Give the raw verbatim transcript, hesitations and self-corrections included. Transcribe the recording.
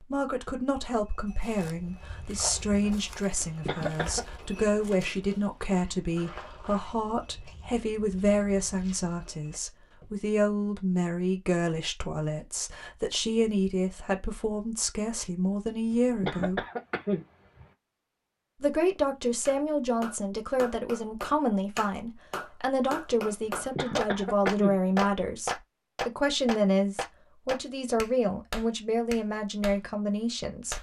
Margaret could not help comparing this strange dressing of hers to go where she did not care to be, her heart heavy with various anxieties, with the old merry girlish toilettes that she and Edith had performed scarcely more than a year ago. The great Doctor Samuel Johnson declared that it was uncommonly fine, and the doctor was the accepted judge of all literary matters. The question then is, which of these are real and which merely imaginary combinations?